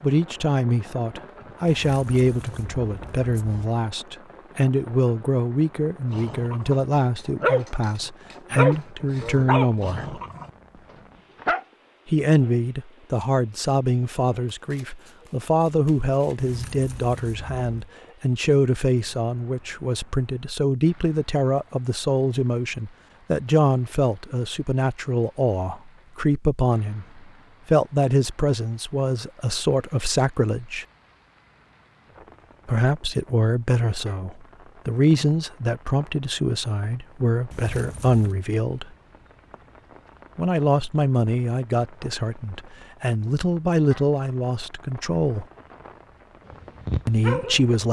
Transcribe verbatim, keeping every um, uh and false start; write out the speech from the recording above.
But each time he thought, I shall be able to control it better than the last, and it will grow weaker and weaker until at last it will pass, and to return no more. He envied the hard-sobbing father's grief, the father who held his dead daughter's hand, and showed a face on which was printed so deeply the terror of the soul's emotion that John felt a supernatural awe creep upon him, felt that his presence was a sort of sacrilege. Perhaps it were better so. The reasons that prompted suicide were better unrevealed. When I lost my money, I got disheartened, and little by little I lost control. She was